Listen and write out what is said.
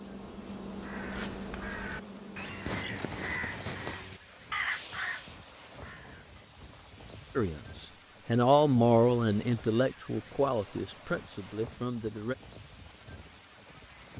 And all moral and intellectual qualities principally from the direct